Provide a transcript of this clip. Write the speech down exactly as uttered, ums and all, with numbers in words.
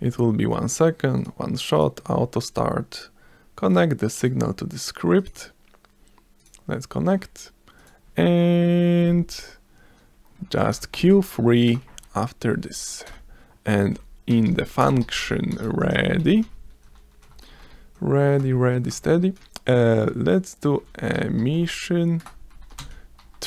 It will be one second, one shot, auto start. Connect the signal to the script. Let's connect. And just Q three after this. And in the function ready, ready, ready, steady, uh, let's do emission